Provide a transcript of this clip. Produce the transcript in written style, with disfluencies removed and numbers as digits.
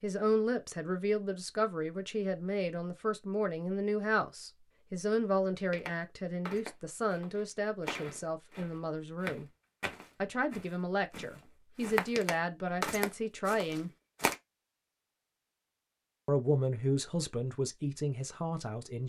His own lips had revealed the discovery which he had made on the first morning in the new house. His own voluntary act had induced the son to establish himself in the mother's room. I tried to give him a lecture. He's a dear lad, but I fancy trying. For a woman whose husband was eating his heart out in